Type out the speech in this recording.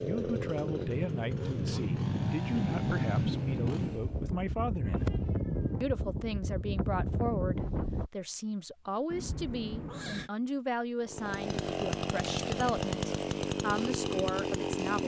You who travel day and night through the sea, did you not perhaps meet a little boat with my father in it? Beautiful things are being brought forward. There seems always to be an undue value assigned to a fresh development on the score of its novelty.